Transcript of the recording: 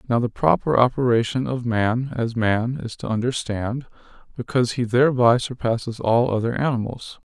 Now the proper operation of man as man is to understand, because he thereby surpasses all other animals.